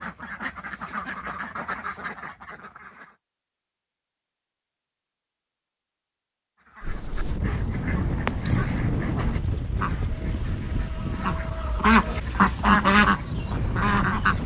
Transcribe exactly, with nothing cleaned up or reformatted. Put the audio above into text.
(no speech)